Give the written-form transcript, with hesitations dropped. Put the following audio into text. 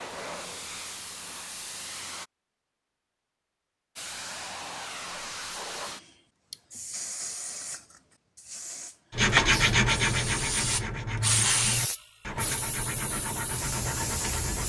(no speech)